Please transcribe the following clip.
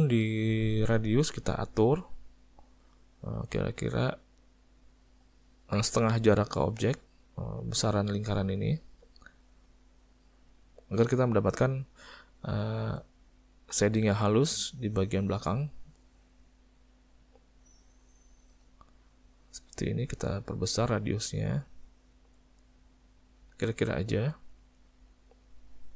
Di radius kita atur kira-kira setengah jarak ke objek, besaran lingkaran ini, agar kita mendapatkan shading yang halus di bagian belakang. Seperti ini, kita perbesar radiusnya kira-kira aja.